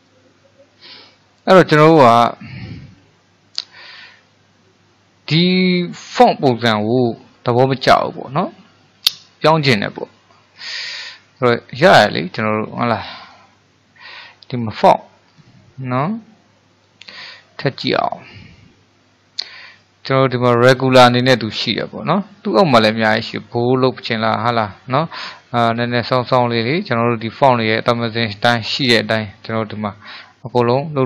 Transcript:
အဲ့တော့ကျွန်တော်တို့ကဒီ font ပုံစံကိုသဘောမကျဘူးပေါ့နော်ပြောင်းကျင်တယ်ပေါ့ဆိုတော့ရရလေကျွန်တော်တို့ဟုတ်လားဒီမှာ font နော်ထပ်ကြည့်အောင်ကျွန်တော်ဒီမှာ regular အနေနဲ့သူရှိတယ်ပေါ့နော်သူ့အောက်မှာလည်းအများကြီးရှိဘိုးလုပ်ချင်လားဟာလားနော်နည်းနည်းဆောင်းလေးလေကျွန်တော်တို့ဒီ font တွေရဲ့ dimension တိုင်းရှိတဲ့အတိုင်းကျွန်တော်တို့ဒီမှာအကုန်လုံး